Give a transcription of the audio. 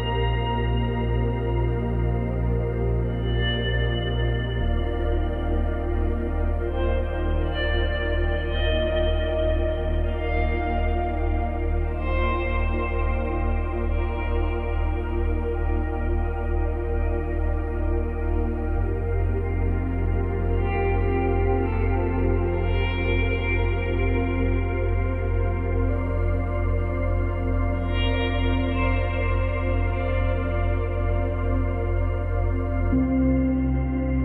(no speech)